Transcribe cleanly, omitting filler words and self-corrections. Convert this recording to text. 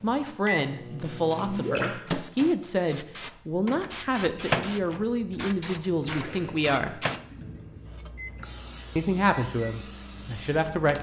My friend, the philosopher, he had said, we'll not have it that we are really the individuals we think we are. Anything happened to him, I should have to reckon.